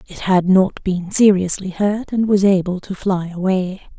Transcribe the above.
It had not been seriously hurt and was able to fly away.